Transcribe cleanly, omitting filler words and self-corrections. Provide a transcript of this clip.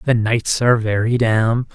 The nights are very damp.